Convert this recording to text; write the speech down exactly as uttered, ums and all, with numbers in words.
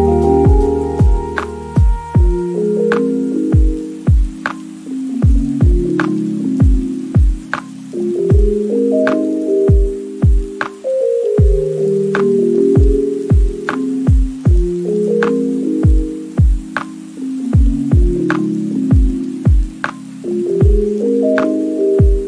(no speech)